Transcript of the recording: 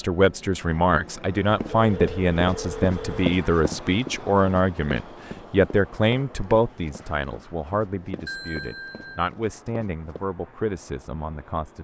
Mr. Webster's remarks, I do not find that he announces them to be either a speech or an argument, yet their claim to both these titles will hardly be disputed, notwithstanding the verbal criticism on the Constitution.